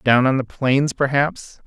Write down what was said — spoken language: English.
Down on the plains, perhaps?